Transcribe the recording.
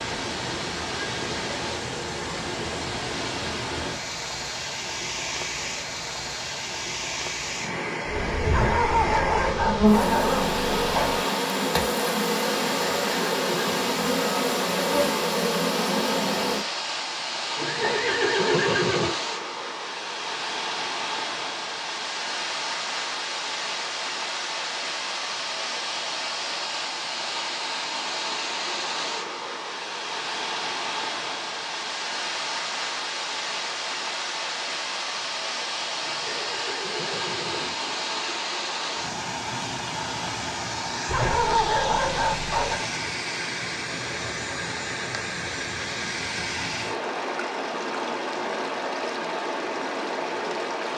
(no speech)